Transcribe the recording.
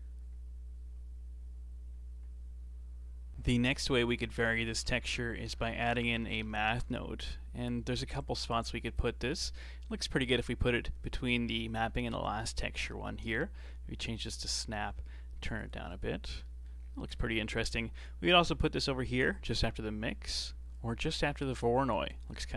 The next way we could vary this texture is by adding in a math node, and there's a couple spots we could put this. It looks pretty good if we put it between the mapping and the last texture one here. We change this to snap, turn it down a bit. It looks pretty interesting. We could also put this over here just after the mix or just after the Voronoi. Looks kind